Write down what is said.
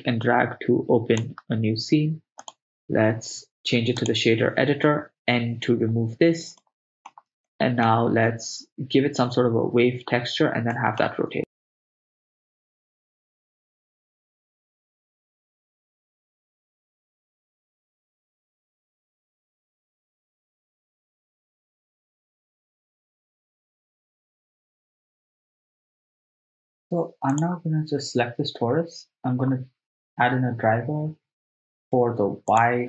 and drag to open a new scene. Let's change it to the shader editor and to remove this. And now let's give it some sort of a wave texture and then have that rotate. So I'm now going to just select this torus. I'm going to add in a driver for the Y